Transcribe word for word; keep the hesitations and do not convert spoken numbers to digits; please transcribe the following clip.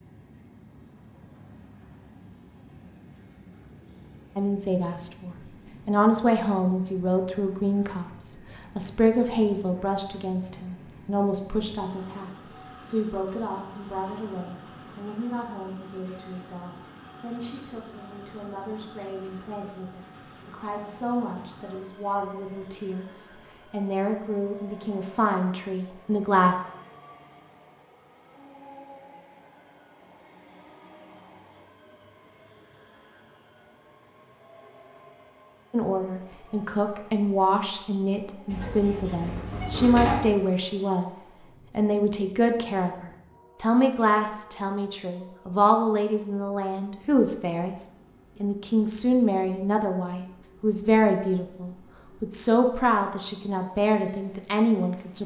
Simon Said asked for, and on his way home, as he rode through a green copse, a sprig of hazel brushed against him and almost pushed off his hat, so he broke it off and brought it away, and when he got home he gave it to his dog. Then she took him into her mother's grave and planted it there, and cried so much that it was watered with her tears, and there it grew and became a fine tree, and the glass in order, and cook and wash and knit and spin for them, she might stay where she was, and they would take good care of her. Tell me, glass, tell me true, of all the ladies in the land, who is fairest? And the king soon married another wife, who was very beautiful, but so proud that she could not bear to think that any one could surpass her.